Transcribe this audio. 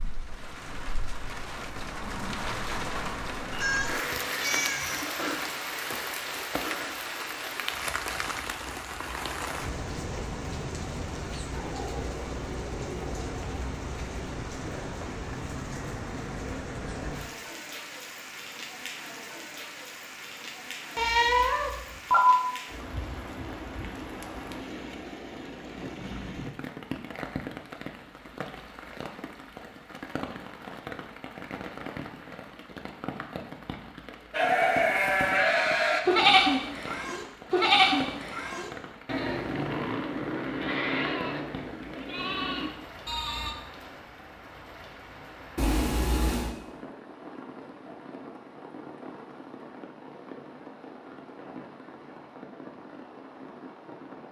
(no speech)